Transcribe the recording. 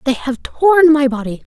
They have torn my body.